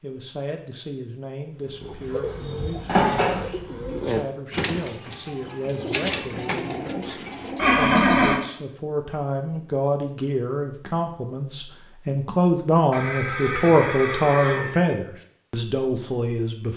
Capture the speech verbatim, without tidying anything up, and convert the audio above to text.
It was sad to see his name disappear from the newspapers. Sadder still to see it resurrected in the news, showing its aforetime gaudy gear of compliments and clothed on with rhetorical tar and feathers, as dolefully as before.